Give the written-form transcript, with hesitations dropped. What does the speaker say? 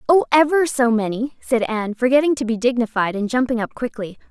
"Oh, ever so many," said Anne, forgetting to be dignified and jumping up quickly.